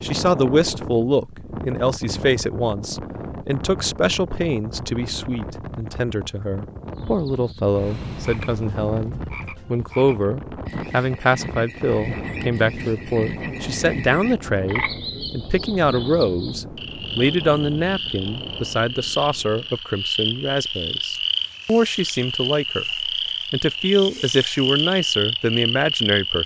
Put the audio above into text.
She saw the wistful look in Elsie's face at once, and took special pains to be sweet and tender to her. "Poor little fellow," said Cousin Helen. When Clover, having pacified Phil, came back to report, she set down the tray, and picking out a rose, laid it on the napkin beside the saucer of crimson raspberries. Or she seemed to like her, and to feel as if she were nicer than the imaginary person